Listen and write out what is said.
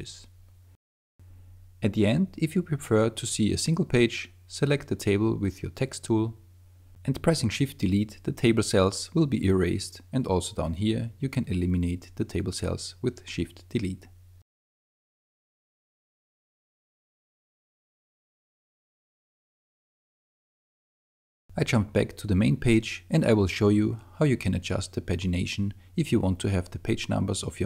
pages. At the end, if you prefer to see a single page, select the table with your text tool, and pressing Shift-Delete, the table cells will be erased, and also down here you can eliminate the table cells with Shift-Delete. I jumped back to the main page and I will show you how you can adjust the pagination if you want to have the page numbers of your